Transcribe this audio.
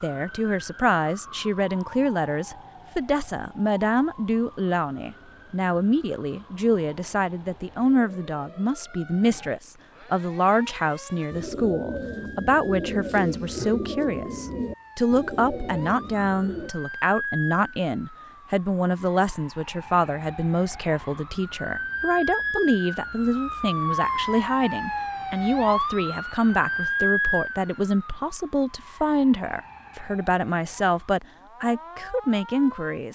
There, to her surprise, she read in clear letters, "Fidessa, Madame du Launy." Now immediately Julia decided that the owner of the dog must be the mistress of the large house near the school, about which her friends were so curious. To look up and not down, to look out and not in, had been one of the lessons which her father had been most careful to teach her. "For I don't believe that the little thing was actually hiding, and you all three have come back with the report that it was impossible to find her. I've heard about it myself, but I could make inquiries.